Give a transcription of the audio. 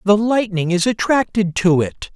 the lightning is attracted to it.